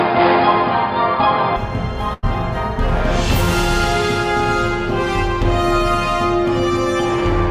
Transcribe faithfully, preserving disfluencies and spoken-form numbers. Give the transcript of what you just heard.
(no speech)